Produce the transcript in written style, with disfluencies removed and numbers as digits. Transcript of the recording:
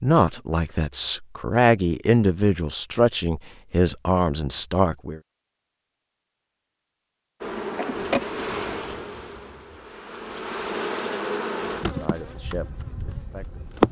not like that scraggy individual stretching his arms in stark weary. Side of the ship.